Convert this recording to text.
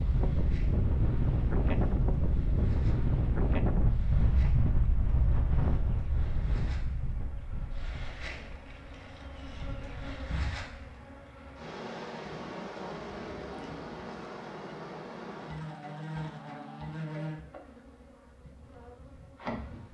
(no speech)